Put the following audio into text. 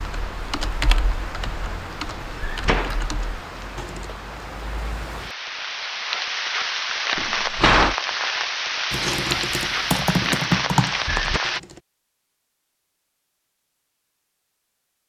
(no speech)